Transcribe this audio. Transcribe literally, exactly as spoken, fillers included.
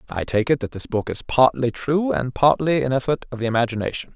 I take it that this book is partly true and partly an effort of the imagination.